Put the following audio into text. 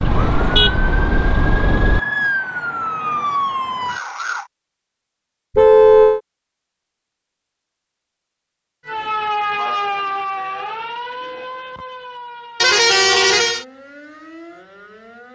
(no speech)